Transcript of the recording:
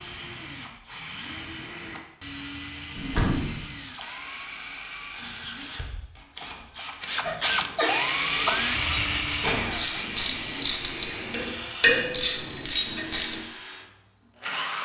(no speech)